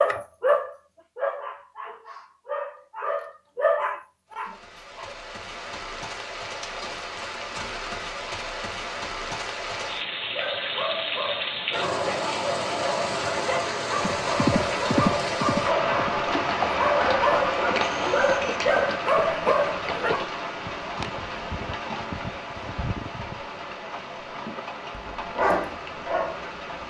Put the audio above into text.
(no speech)